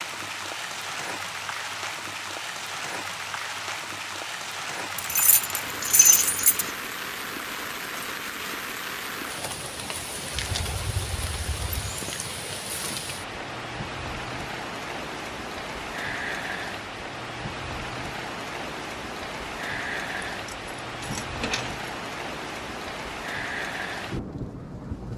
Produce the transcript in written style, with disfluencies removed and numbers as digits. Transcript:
(no speech)